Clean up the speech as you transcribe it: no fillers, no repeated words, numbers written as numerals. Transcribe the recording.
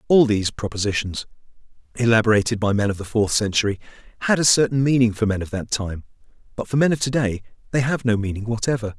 All these propositions, elaborated by men of the 4th century, had a certain meaning for men of that time, but for men of today they have no meaning whatever.